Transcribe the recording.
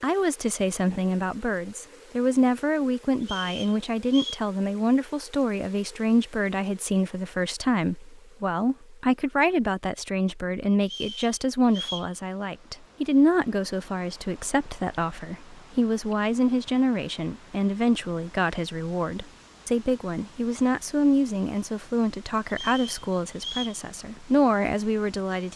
I was to say something about birds. There was never a week went by in which I didn't tell them a wonderful story of a strange bird I had seen for the first time. Well, I could write about that strange bird and make it just as wonderful as I liked. He did not go so far as to accept that offer. He was wise in his generation, and eventually got his reward. A big one. He was not so amusing and so fluent a talker out of school as his predecessor, nor, as we were delighted